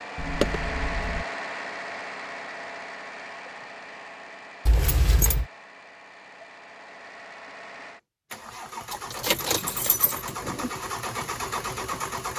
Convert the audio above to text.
(no speech)